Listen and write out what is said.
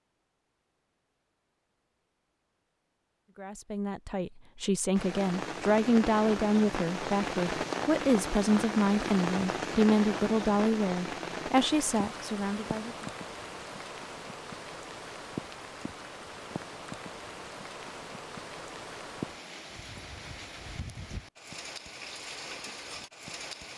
Grasping that tight, she sank again, dragging Dolly down with her, backward. "What is presence of mind, anyway?" demanded little Dolly Ware, as she sat, surrounded by her people.